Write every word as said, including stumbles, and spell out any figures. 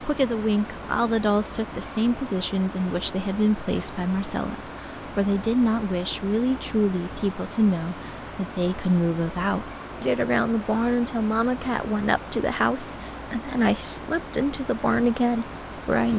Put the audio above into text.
Quick as a wink, all the dolls took the same positions in which they had been placed by Marcella, for they did not wish really truly people to know that they could move about. I did around the barn until Mama Cat went up to the house, and then I slipped into the barn again, for I